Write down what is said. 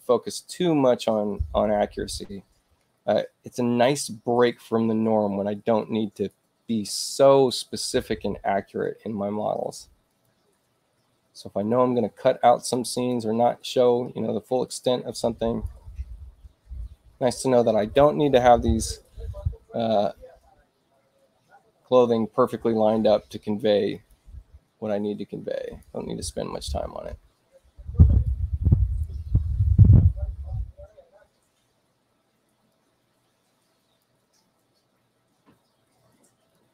focus too much on accuracy. It's a nice break from the norm when I don't need to be so specific and accurate in my models. So if I know I'm going to cut out some scenes or not show, you know, the full extent of something, nice to know that I don't need to have these clothing perfectly lined up to convey what I need to convey. I don't need to spend much time on it.